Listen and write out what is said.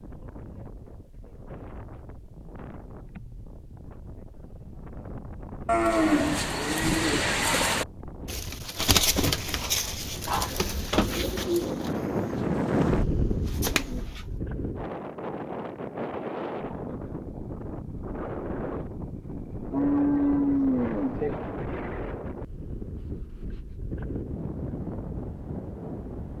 (no speech)